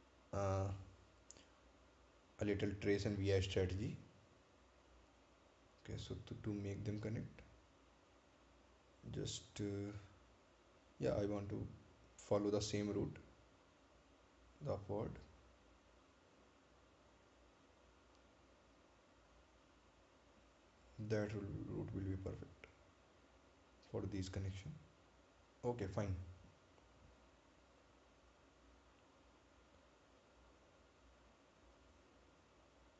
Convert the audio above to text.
a little trace and VI strategy. Okay, so to make them connect, just yeah, I want to follow the same route, the upward. That route will be perfect for these connection. Okay, fine.